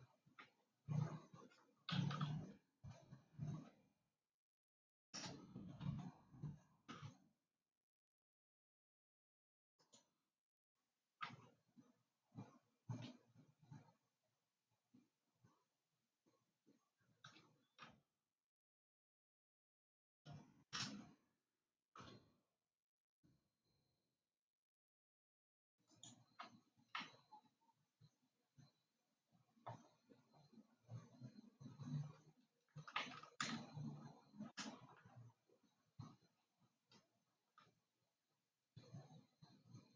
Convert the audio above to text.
(no speech)